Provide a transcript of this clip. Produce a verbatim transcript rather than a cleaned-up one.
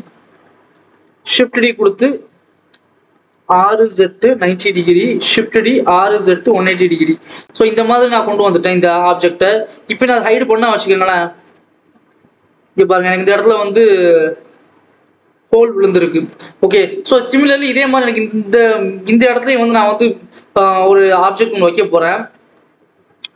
shift D கொடுத்து R Z ninety degree shift D R Z one eighty degree so இந்த மாதிரி நான் கொண்டு வந்துட்டேன் இந்த ஆப்ஜெக்ட்ட இப்போ நான் ஹைட் பண்ணா வச்சுக்கங்களா இங்க பாருங்க எனக்கு இந்த இடத்துல வந்து ஹோல் விழுந்திருக்கு ஓகே சோ சிமிலர்லி இதே மாதிரி எனக்கு இந்த இந்த இடத்துல வந்து நான் வந்து ஒரு ஆப்ஜெக்ட் ஒன்னு வைக்க போறேன்